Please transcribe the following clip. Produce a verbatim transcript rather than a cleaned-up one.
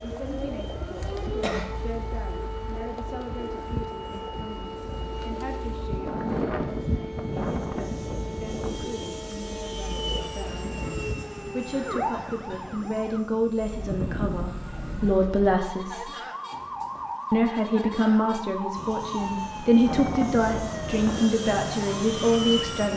Richard took up the book and read in gold letters on the cover, Lord Bellasis. No had he become master of his fortune. Then he took to dice, drinking debauchery with all the extravagance